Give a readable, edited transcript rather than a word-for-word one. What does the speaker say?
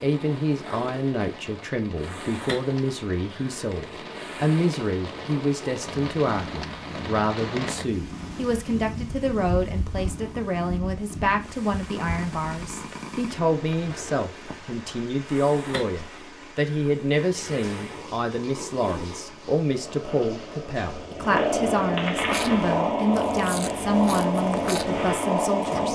Even his iron nature trembled before the misery he saw, a misery he was destined to argue rather than soothe. He was conducted to the road and placed at the railing with his back to one of the iron bars. He told me himself, continued the old lawyer, that he had never seen either Miss Lawrence or Mr. Paul Capel. He clapped his arms akimbo and looked down at some one among the group of bustling soldiers.